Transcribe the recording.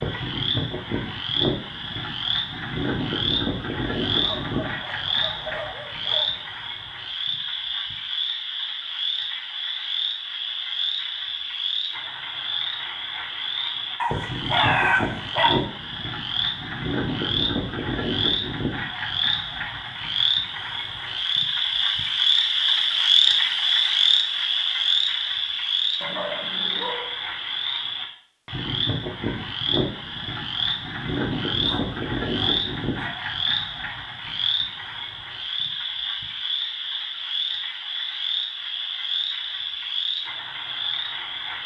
(no speech)